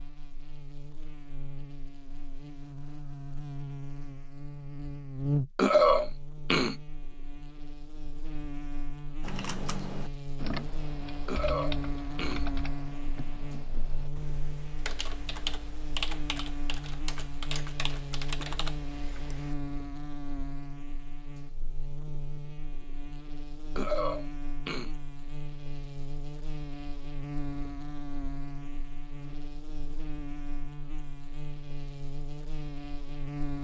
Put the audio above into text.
(no speech)